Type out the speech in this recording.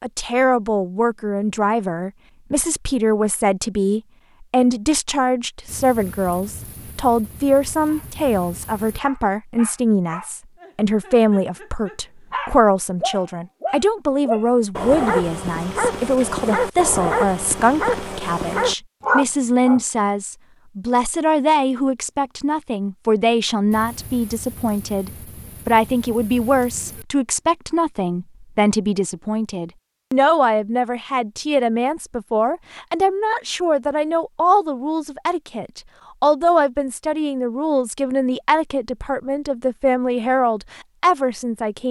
a terrible worker and driver, Mrs. Peter was said to be, and discharged servant girls told fearsome tales of her temper and stinginess, and her family of pert, quarrelsome children. I don't believe a rose would be as nice if it was called a thistle or a skunk cabbage. Mrs. Lynde says, "Blessed are they who expect nothing, for they shall not be disappointed." But I think it would be worse to expect nothing than to be disappointed. No, I have never had tea at a manse before, and I'm not sure that I know all the rules of etiquette, although I've been studying the rules given in the etiquette department of the Family Herald ever since I came